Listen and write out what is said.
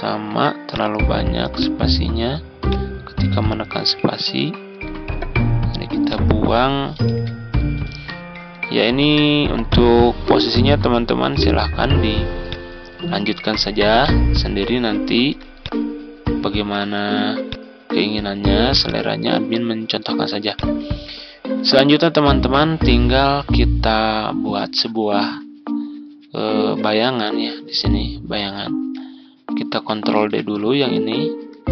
Pertama, terlalu banyak spasinya. Ketika menekan spasi, ini kita buang. Ya, ini untuk posisinya teman-teman silahkan dilanjutkan saja sendiri, nanti bagaimana keinginannya, seleranya admin mencontohkan saja. Selanjutnya teman-teman tinggal kita buat sebuah bayangan ya. Di sini bayangan, kita kontrol D dulu yang ini.